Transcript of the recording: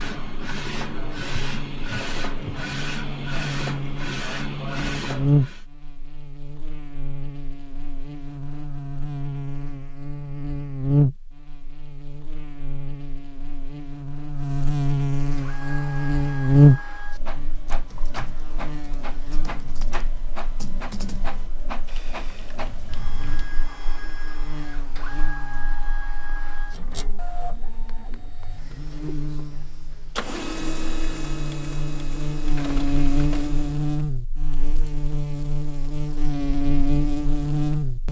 Mm.